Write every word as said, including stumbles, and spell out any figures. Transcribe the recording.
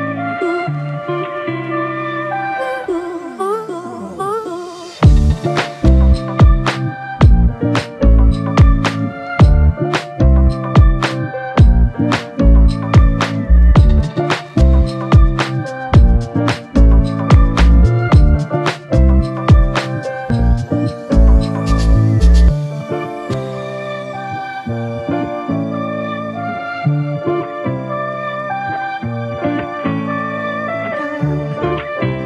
(no speech)